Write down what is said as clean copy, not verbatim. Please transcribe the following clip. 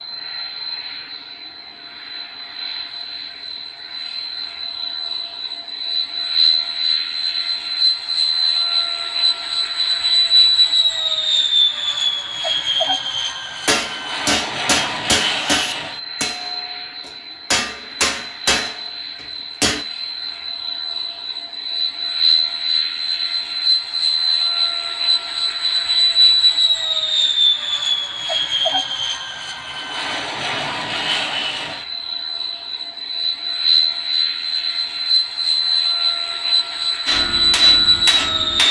(no speech)